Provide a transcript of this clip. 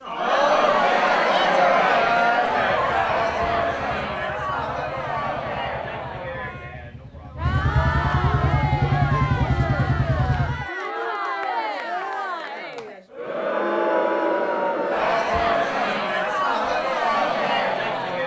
(no speech)